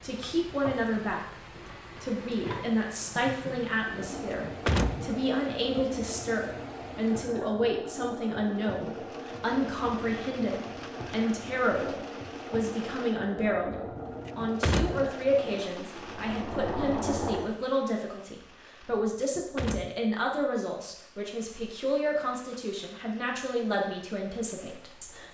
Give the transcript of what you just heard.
to keep one another back, to breathe in that stifling atmosphere, to be unable to stir, and to await something unknown, uncomprehended, and terrible, was becoming unbearable. On 2 or 3 occasions, I had put him to sleep with little difficulty, but was disappointed in other results which his peculiar constitution had naturally led me to anticipate.